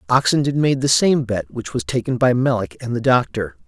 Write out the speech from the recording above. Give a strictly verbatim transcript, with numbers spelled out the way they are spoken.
Oxenden made the same bet which was taken by Melek and the doctor.